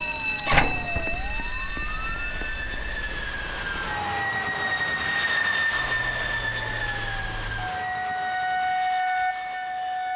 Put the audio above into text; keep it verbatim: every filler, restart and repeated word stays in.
(no speech)